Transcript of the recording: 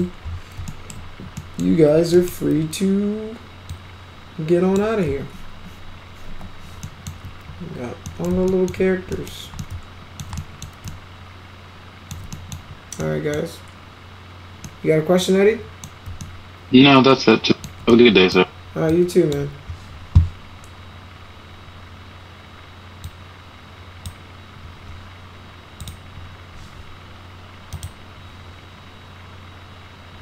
you guys are free to get on out of here. We got all the little characters. Alright, guys. You got a question, Eddie? No, that's it. Have a good day, sir. Alright, you too, man.